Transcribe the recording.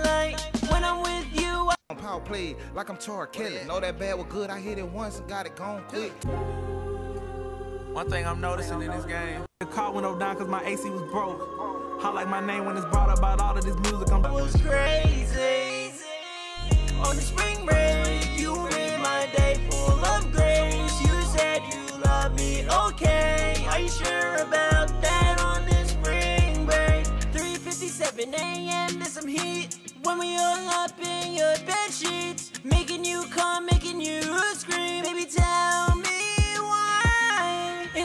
When I'm with you, power play like I'm Tori Kelly. Know that bad was good, I hit it once and got it gone quick. One thing I'm noticing in this game, the car went down cause my AC was broke. How like my name when it's brought up about all of this music. I'm was crazy. On the spring break, you made my day full of grace. You said you love me, okay. Are you sure about that on this spring break? 3:57 a.m. there's some heat. When we all up in your bed sheets, making you come, making you scream. Baby, tell me